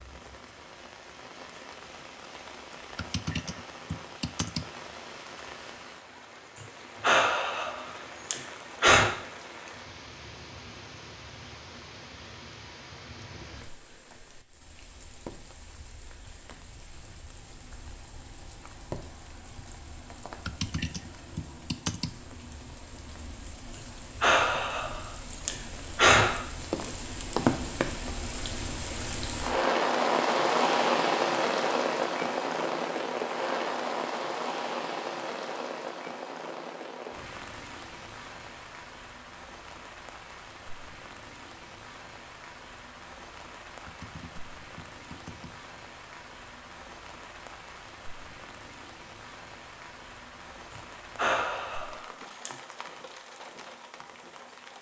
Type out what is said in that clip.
(no speech)